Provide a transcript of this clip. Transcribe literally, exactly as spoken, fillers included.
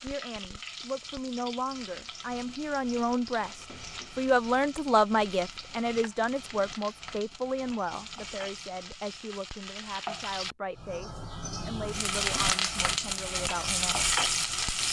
Dear Annie, look for me no longer. I am here on your own breast. For you have learned to love my gift, and it has done its work most faithfully and well, the fairy said, as she looked into the happy child's bright face, and laid her little arms more tenderly about her neck.